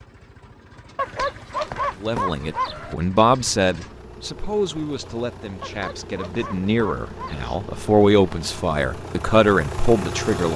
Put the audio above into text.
Leveling it, when Bob said, "Suppose we was to let them chaps get a bit nearer, Al, afore we opens fire," the cutter and pulled the trigger